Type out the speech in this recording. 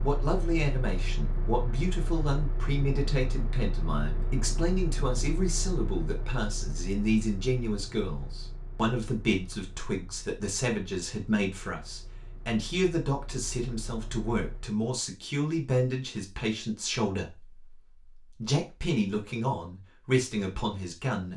What lovely animation, what beautiful unpremeditated pantomime, explaining to us every syllable that passes in these ingenuous girls. One of the beds of twigs that the savages had made for us, and here the doctor set himself to work to more securely bandage his patient's shoulder. Jack Penny looking on, resting upon his gun,